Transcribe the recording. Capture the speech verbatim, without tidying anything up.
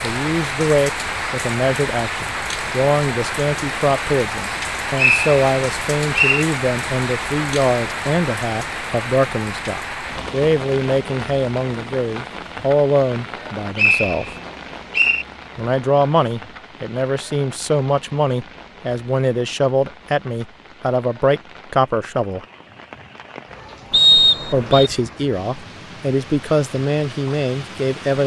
to use the rake with a measured action, drawing the scanty crop towards them, and so I was fain to leave them in the three yards and a half of darkening sky, gravely making hay among the graves, all alone by themselves. When I draw money, it never seems so much money as when it is shoveled at me out of a bright copper shovel, or bites his ear off. It is because the man he named gave evidence